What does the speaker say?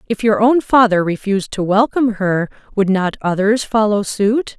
If your own father refused to welcome her, would not others follow suit?